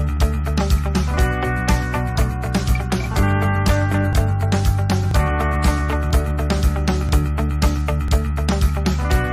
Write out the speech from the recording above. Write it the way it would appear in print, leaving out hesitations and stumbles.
(no speech)